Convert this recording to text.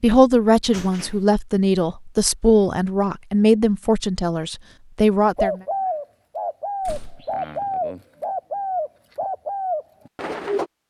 Behold the wretched ones who left the needle, the spool and rock, and made them fortune-tellers. They wrought their...